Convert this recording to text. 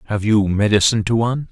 Have you medicine to one?